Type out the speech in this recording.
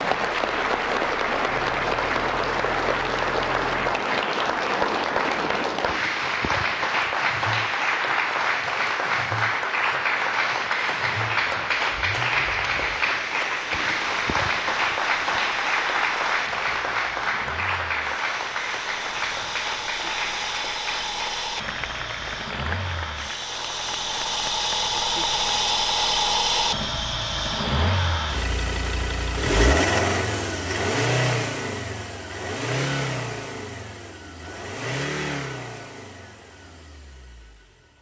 (no speech)